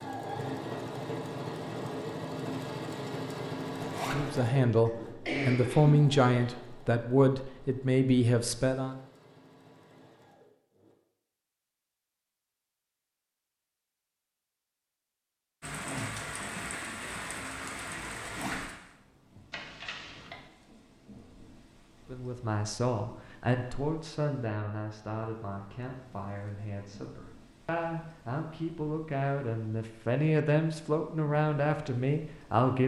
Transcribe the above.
Moves the handle, and the foaming giant that would, it may be, have sped on. With my soul, and towards sundown I started my campfire and had supper. I'll keep a lookout, and if any of them's floating around after me, I'll get